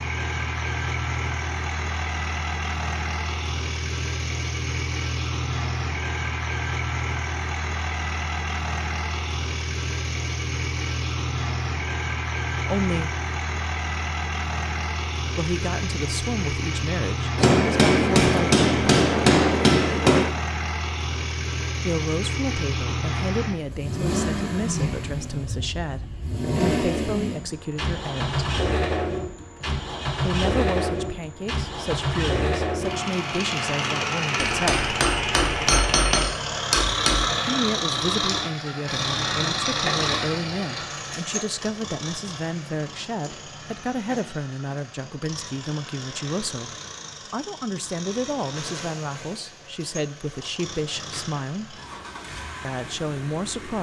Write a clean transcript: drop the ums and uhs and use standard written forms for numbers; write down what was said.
Only, well, he got into the swim with each marriage. He arose from the table and handed me a daintily scented missive addressed to Mrs. Shadd, and faithfully executed her errand. There never were such pancakes, such purees, such made dishes as that woman could tell. Henriette was visibly angry the other morning when I took her over early mail, and she discovered that Mrs. Van Varick Shadd had got ahead of her in the matter of Jacobinski the monkey virtuoso. "I don't understand it at all, Mrs. Van Raffles," she said with a sheepish smile, showing more surprise